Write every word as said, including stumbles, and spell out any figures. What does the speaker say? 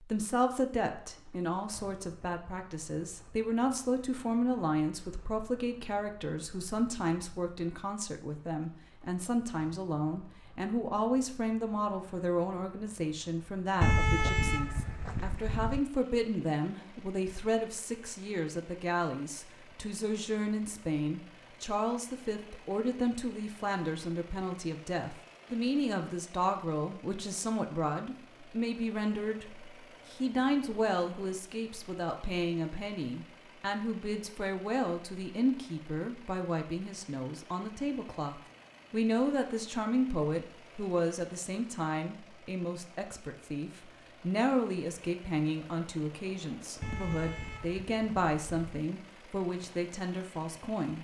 Themselves adept in all sorts of bad practices, they were not slow to form an alliance with profligate characters who sometimes worked in concert with them, and sometimes alone, and who always framed the model for their own organization from that of the gypsies. After having forbidden them, with a threat of six years at the galleys, to sojourn in Spain, Charles the Fifth ordered them to leave Flanders under penalty of death. The meaning of this doggerel, which is somewhat broad, may be rendered, "He dines well who escapes without paying a penny, and who bids farewell to the innkeeper by wiping his nose on the tablecloth." We know that this charming poet, who was at the same time a most expert thief, narrowly escaped hanging on two occasions. They again buy something for which they tender false coin.